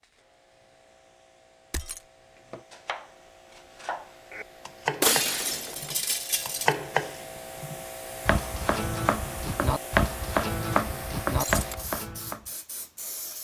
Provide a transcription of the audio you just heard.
(no speech)